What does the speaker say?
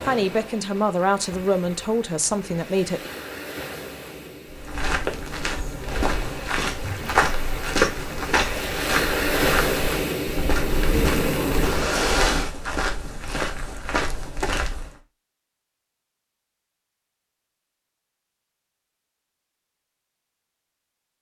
Fanny beckoned her mother out of the room and told her something that made her...